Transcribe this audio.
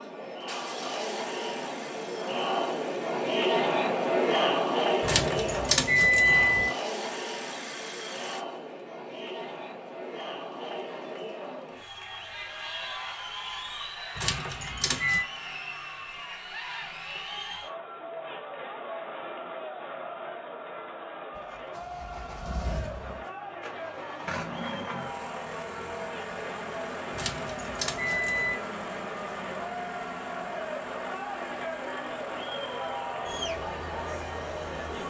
(no speech)